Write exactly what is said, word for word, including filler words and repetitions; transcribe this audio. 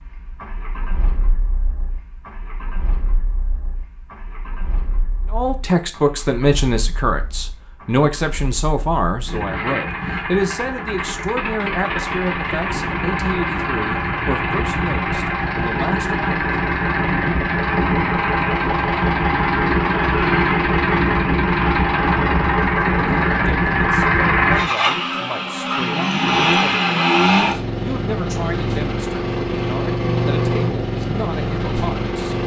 All textbooks that mention this occurrence, no exception so far, so I've read, it is said that the extraordinary atmospheric effects of eighteen eighty-three were first noticed in the last You have never tried to demonstrate, Bernard, that a table is not a hippopotamus.